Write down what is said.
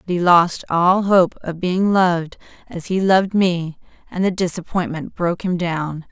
He lost all hope of being loved as he loved me, and the disappointment broke him down.